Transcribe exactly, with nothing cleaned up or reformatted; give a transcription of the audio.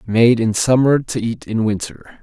Made in summer to eat in winter.